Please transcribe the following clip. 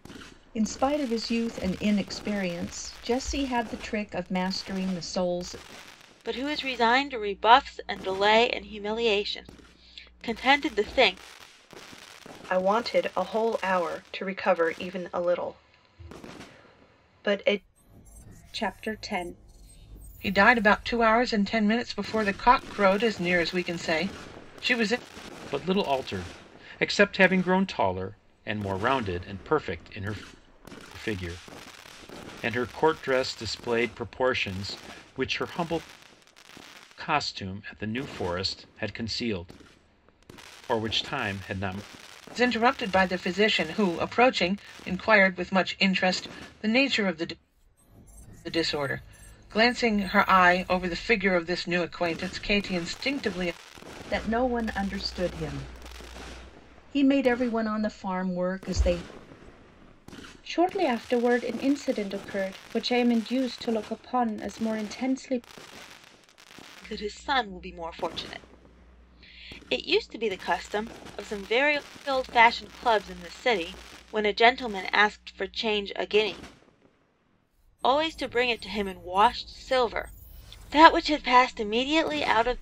In spite of his youth and inexperience, Jesse had the trick of mastering the souls. But who is resigned to rebuffs and delay and humiliation, contented to think, I wanted a whole hour to recover even a little. But Chapter 10. He died about 2 hours and 10 minutes before the cock crowed, as near as we can say. She was but little altered, except having grown taller and more rounded and perfect in her figure, and her court dress displayed proportions which her humble costume at the New Forest had concealed, or which time had not. Was interrupted by the physician, who, approaching, inquired with much interest the nature of the disorder. Glancing her eye over the figure of this new acquaintance, Katie instinctively that no one understood him. He made everyone on the farm work as they. Shortly afterward, an incident occurred, which I am induced to look upon as more intensely. That his son will be more fortunate. It used to be the custom of some very old-fashioned clubs in the city, when a gentleman asked for change a guinea, always to bring it to him in washed silver, that which had passed immediately out of